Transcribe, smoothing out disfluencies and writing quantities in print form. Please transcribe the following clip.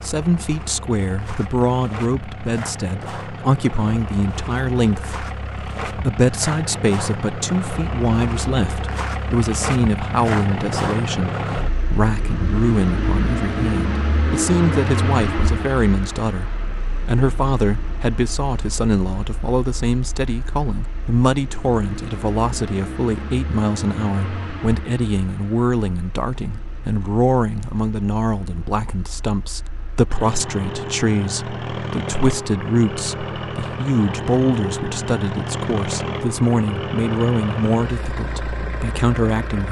7 feet square, the broad roped bedstead, occupying the entire length. A bedside space of but 2 feet wide was left. It was a scene of howling desolation, wrack and ruin upon every hand. It seemed that his wife was a ferryman's daughter, and her father had besought his son-in-law to follow the same steady calling. The muddy torrent, at a velocity of fully 8 miles an hour, went eddying and whirling and darting and roaring among the gnarled and blackened stumps, the prostrate trees, the twisted roots, the huge boulders which studded its course. This morning made rowing more difficult by counteracting